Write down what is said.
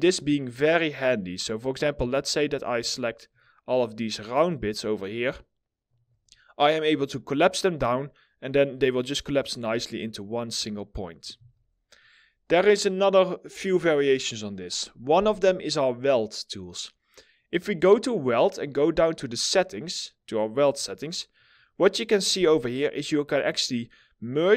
this being very handy. So for example, let's say that I select all of these round bits over here. I am able to collapse them down, and then they will just collapse nicely into one single point. There is another few variations on this. One of them is our weld tools. If we go to weld and go down to the settings, to our weld settings, what you can see over here is you can actually merge